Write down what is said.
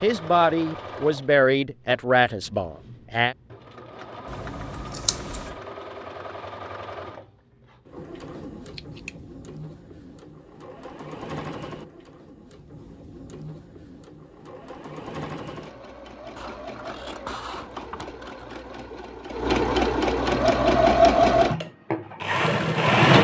His body was buried at Ratisbon.